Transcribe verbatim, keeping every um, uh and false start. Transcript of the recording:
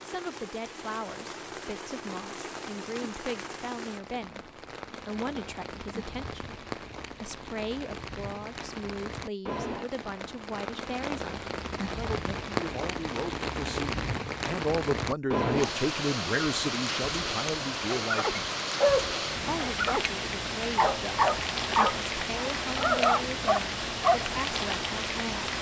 Some of the dead flowers, bits of moss, and green twigs fell near Ben, and one attracted his attention a spray of broad, smooth leaves with a bunch of whitish berries on it. "You tell the captain that all the wealth of the sea, and all the plunder that I have taken in rare cities, shall be piled before thy feet." All his vessels were grey with death, and his hair hung in the water's edge, but Astolat went mad.